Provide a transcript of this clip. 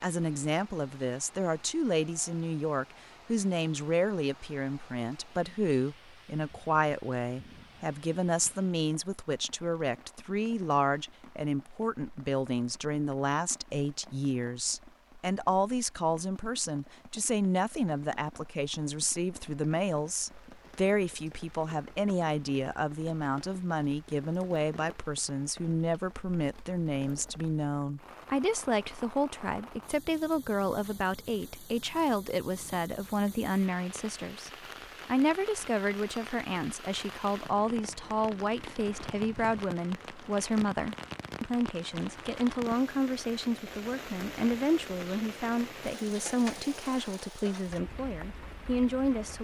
As an example of this, there are 2 ladies in New York whose names rarely appear in print, but who, in a quiet way, have given us the means with which to erect 3 large and important buildings during the last 8 years. And all these calls in person, to say nothing of the applications received through the mails. Very few people have any idea of the amount of money given away by persons who never permit their names to be known. I disliked the whole tribe except a little girl of about 8, a child, it was said, of one of the unmarried sisters. I never discovered which of her aunts, as she called all these tall, white-faced, heavy-browed women, was her mother. Plantations get into long conversations with the workmen, and eventually, when he found that he was somewhat too casual to please his employer, he enjoined us to